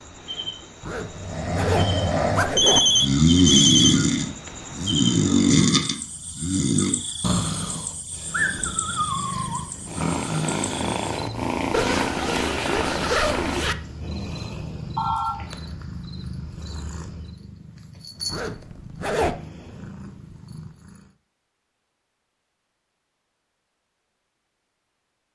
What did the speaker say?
(no speech)